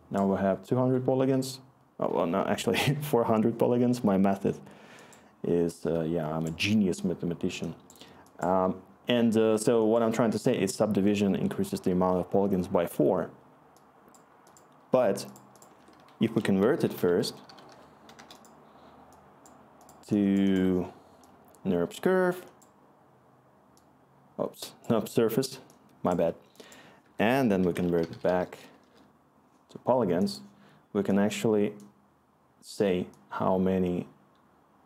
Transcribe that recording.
Now we have 200 polygons. Oh, well, no, actually 400 polygons. My method is, yeah, I'm a genius mathematician. So what I'm trying to say is subdivision increases the amount of polygons by 4. But if we convert it first to NURBS curve, oops, NURBS surface, my bad, and then we convert it back to polygons, we can actually say how many